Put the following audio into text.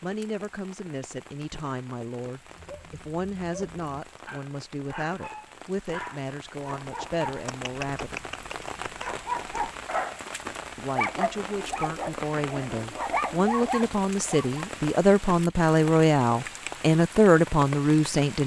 Money never comes amiss at any time, my lord. If one has it not, one must do without it. With it, matters go on much better and more rapidly. Light, each of which burnt before a window, one looking upon the city, the other upon the Palais Royal, and a third upon the Rue Saint-Denis.